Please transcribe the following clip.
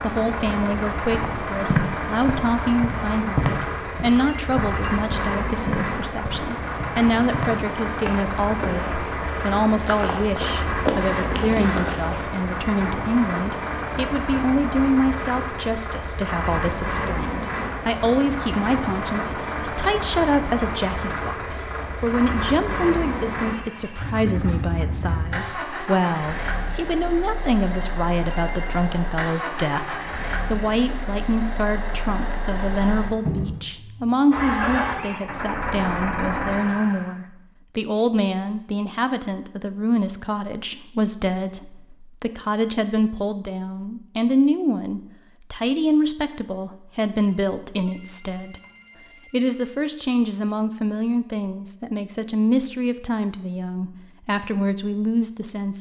The whole family were quick, brisk, loud-talking, kind-hearted, and not troubled with much delicacy of perception. And now that Frederick has given up all hope, and almost all wish, of ever clearing himself and returning to England, it would be only doing myself justice to have all this explained. I always keep my conscience as tight shut up as a jack-in-a-box, for when it jumps into existence it surprises me by its size. Well, he would know nothing of this riot about the drunken fellow's death. The white, lightning-scarred trunk of the venerable beech, among whose roots they had sat down, was there no more. The old man, the inhabitant of the ruinous cottage, was dead. The cottage had been pulled down, and a new one, tidy and respectable, had been built in its stead. It is the first changes among familiar things that make such a mystery of time to the young. Afterwards we lose the sense